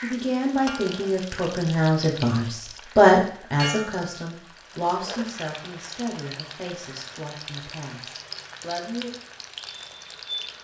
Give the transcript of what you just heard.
He began by thinking of Torpenhow's advice, but, as of custom, lost himself in the study of the faces flushed and past. "Love you?"